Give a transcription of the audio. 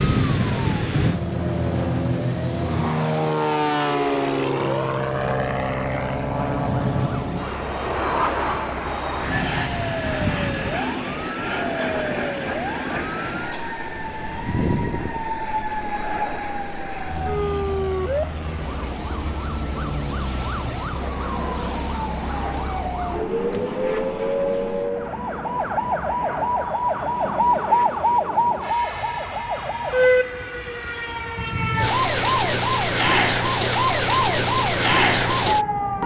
(no speech)